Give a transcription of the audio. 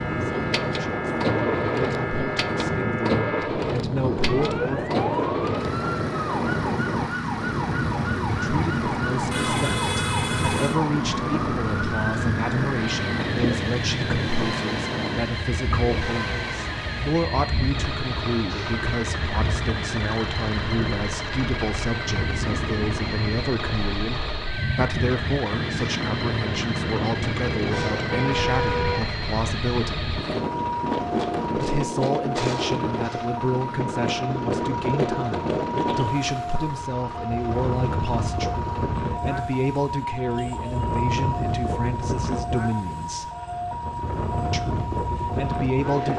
No port or fire. Treated with most respect, had ever reached equal applause and admiration of those wretched composers and metaphysical opponents. Nor ought we to conclude, because Protestants in our time grew as dubitable subjects as those of any other communion, that therefore such apprehensions were altogether without any shadow of plausibility. But his sole intention in that liberal concession was to gain time, till he should put himself in a warlike posture, and be able to carry an invasion into Francis's dominions. And be able to